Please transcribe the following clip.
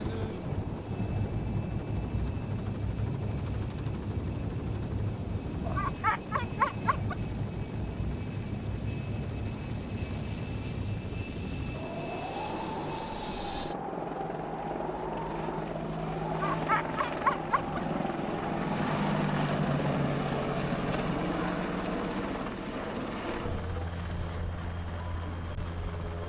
Mm.